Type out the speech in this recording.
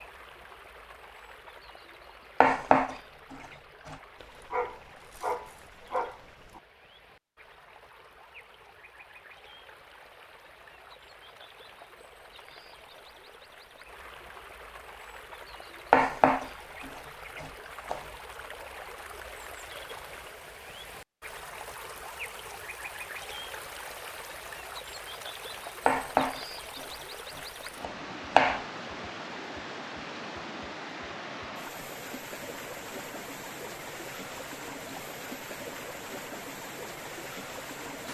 (no speech)